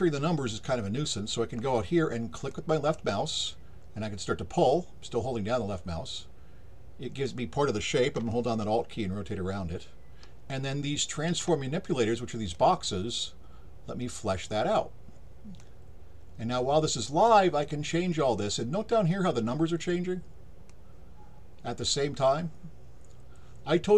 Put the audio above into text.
The numbers is kind of a nuisance, so I can go out here and click with my left mouse, and I can start to pull, still holding down the left mouse. It gives me part of the shape. I'm going to hold down that Alt key and rotate around it. And then these transform manipulators, which are these boxes, let me flesh that out. And now while this is live, I can change all this. And note down here how the numbers are changing at the same time. I told